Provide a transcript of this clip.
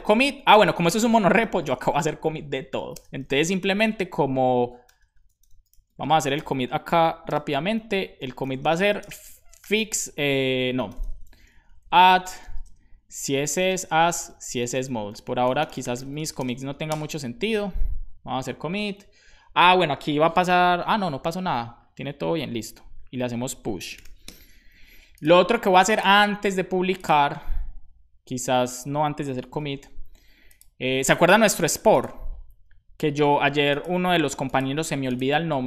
Commit. Ah, bueno, como esto es un monorepo, yo acabo de hacer commit de todo. Entonces simplemente como... Vamos a hacer el commit acá rápidamente. El commit va a ser fix... add CSS as CSS modes. Por ahora quizás mis commits no tengan mucho sentido. Vamos a hacer commit. Ah, bueno, aquí va a pasar... Ah, no pasó nada. Tiene todo bien, listo. Y le hacemos push. Lo otro que voy a hacer antes de publicar, quizás no antes de hacer commit. ¿Se acuerdan nuestro export? Que yo ayer uno de los compañeros se me olvida el nombre.